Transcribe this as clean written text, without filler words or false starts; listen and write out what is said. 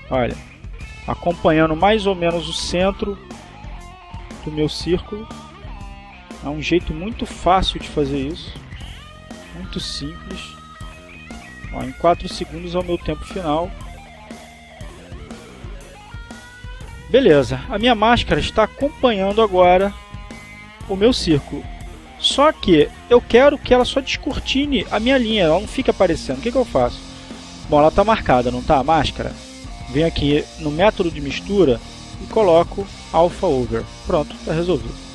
Olha, acompanhando mais ou menos o centro do meu círculo. É um jeito muito fácil de fazer isso, muito simples. Ó, em 4 segundos é o meu tempo final. Beleza, a minha máscara está acompanhando agora o meu círculo. Só que eu quero que ela só descortine a minha linha, ela não fica aparecendo. O que eu faço? Bom, ela está marcada, não está a máscara? Venho aqui no método de mistura e coloco Alpha Over. Pronto, está resolvido.